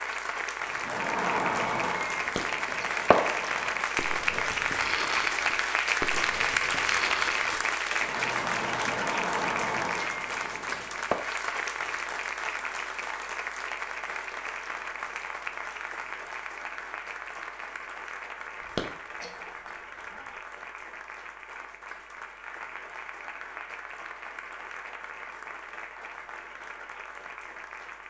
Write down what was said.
(no speech)